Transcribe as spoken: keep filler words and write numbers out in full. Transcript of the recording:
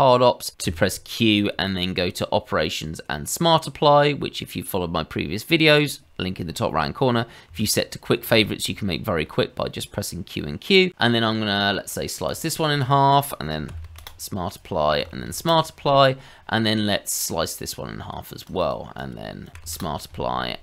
hard ops, to press Q and then go to operations and smart apply, which if you followed my previous videos, link in the top right hand corner, if you set to quick favorites, you can make very quick by just pressing Q and Q. And then I'm gonna, let's say, slice this one in half, and then smart apply, and then smart apply, and then let's slice this one in half as well, and then smart apply,